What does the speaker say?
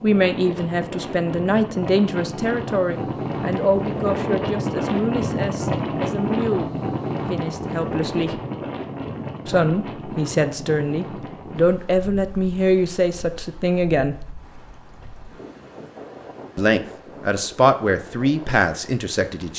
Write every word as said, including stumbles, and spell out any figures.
We may even have to spend the night in dangerous territory, and all because you're just as moonish as, as a mule, finished helplessly. Son, he said sternly, don't ever let me hear you say such a thing again. Length, at a spot where three paths intersected each